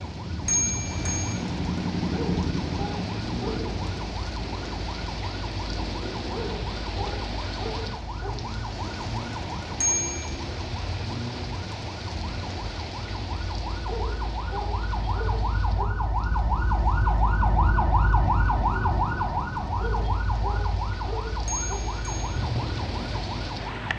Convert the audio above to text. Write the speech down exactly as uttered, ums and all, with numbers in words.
(no speech)